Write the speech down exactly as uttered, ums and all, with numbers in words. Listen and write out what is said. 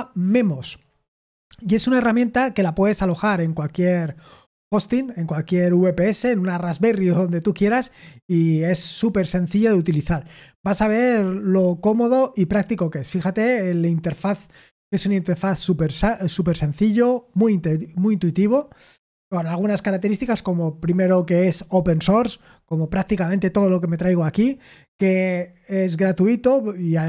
Memos. Y es una herramienta que la puedes alojar en cualquier hosting, en cualquier V P S, en una Raspberry o donde tú quieras, y es súper sencilla de utilizar. Vas a ver lo cómodo y práctico que es. Fíjate, la interfaz es una interfaz súper súper sencillo, muy, muy intuitivo, con algunas características como primero que es open source, como prácticamente todo lo que me traigo aquí, que es gratuito y